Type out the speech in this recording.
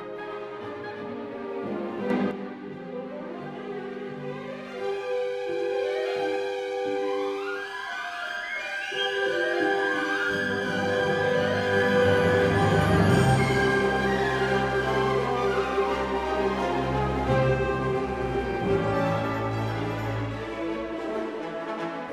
(no speech)